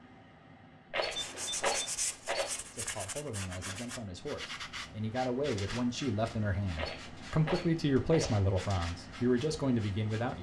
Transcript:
They caught hold of him as he jumped on his horse, and he got away with one shoe left in her hand. Come quickly to your place, my little Franz. We were just going to begin without you.